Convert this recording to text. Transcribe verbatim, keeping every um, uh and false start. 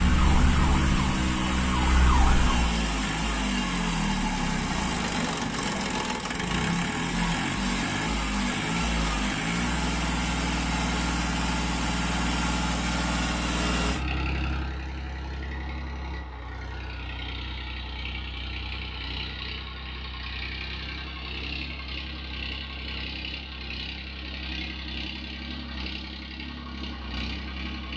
(no speech)